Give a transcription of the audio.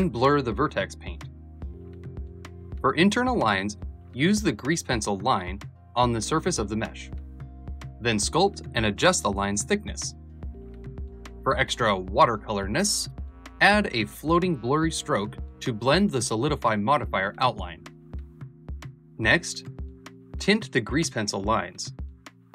blur the vertex paint. For internal lines, use the grease pencil line on the surface of the mesh. Then sculpt and adjust the line's thickness. For extra watercolorness, add a floating blurry stroke to blend the Solidify modifier outline. Next, tint the grease pencil lines.